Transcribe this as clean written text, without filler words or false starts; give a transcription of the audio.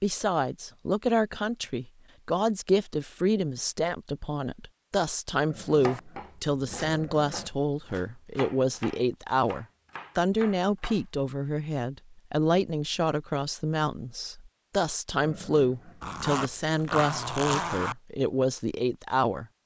Besides, look at our country. God's gift of freedom is stamped upon it." Thus time flew, till the sand glass told her it was the 8th hour. Thunder now peaked over her head, and lightning shot across the mountains. Thus time flew, till the sand glass told her it was the 8th hour.